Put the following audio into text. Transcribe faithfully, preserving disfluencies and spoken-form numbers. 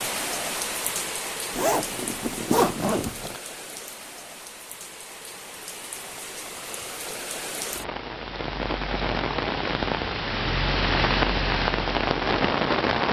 (no speech)